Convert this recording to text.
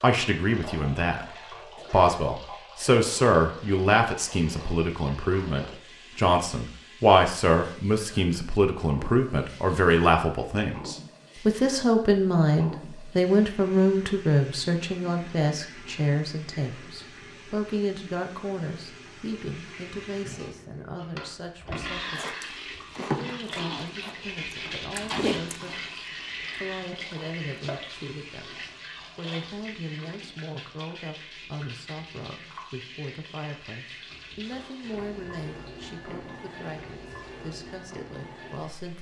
I should agree with you in that. Boswell. So, sir, you laugh at schemes of political improvement. Johnson. Why, sir, most schemes of political improvement are very laughable things. With this hope in mind, they went from room to room, searching on desks, chairs, and tables, poking into dark corners, peeping into vases and other such receptacles, peering about under the furniture, but all the things that Goliath had evidently cheated them, when they found him once more curled up on the soft rug before the fireplace. Nothing more remained, she poked the fragment disgustedly, while Cynthia